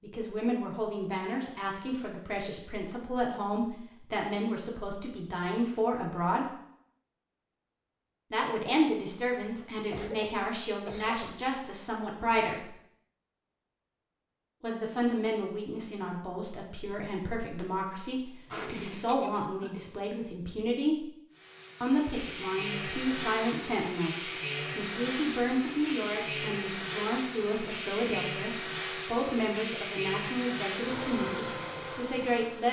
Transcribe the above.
because women were holding banners asking for the precious principle at home that men were supposed to be dying for abroad? That would end the disturbance, and it would make our shield of national justice somewhat brighter. Was the fundamental weakness in our boast of pure and perfect democracy to be so wantonly displayed with impunity? On the picket line were 2 silent sentinels, Miss Lucy Burns of New York and Mrs. Lawrence Lewis of Philadelphia, both members of the National Executive Committee, with a great